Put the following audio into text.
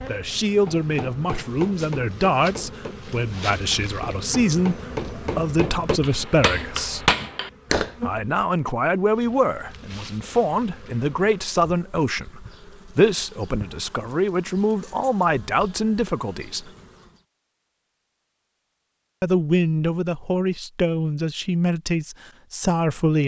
Their shields are made of mushrooms, and their darts, when radishes are out of season, of the tops of asparagus." I now inquired where we were, and was informed in the great Southern Ocean. This opened a discovery which removed all my doubts and difficulties. The wind over the hoary stones as she meditates sorrowfully